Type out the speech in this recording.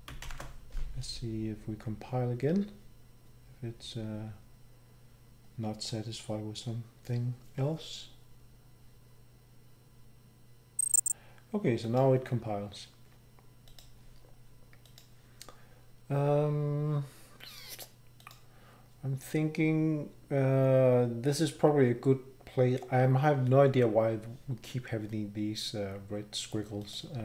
Let's see if we compile again, if it's not satisfied with something else. Okay, so now it compiles. I'm thinking this is probably a good place. I have no idea why we keep having these red squiggles.